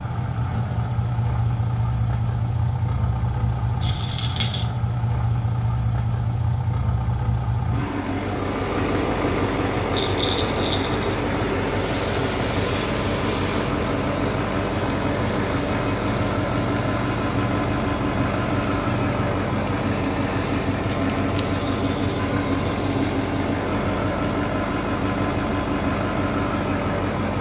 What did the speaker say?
(no speech)